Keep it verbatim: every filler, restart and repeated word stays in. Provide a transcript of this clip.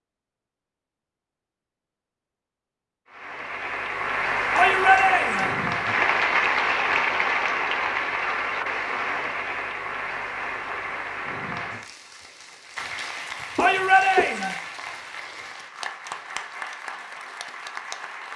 Are you ready?